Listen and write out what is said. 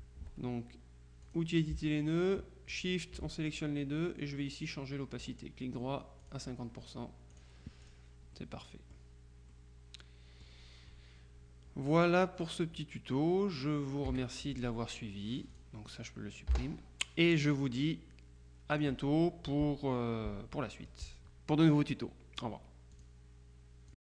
Donc, outils éditer les nœuds, Shift, on sélectionne les deux, et je vais ici changer l'opacité. Clic droit à 50%. C'est parfait. Voilà pour ce petit tuto. Je vous remercie de l'avoir suivi. Donc ça, je le supprime. Et je vous dis à bientôt pour la suite, pour de nouveaux tutos. Au revoir.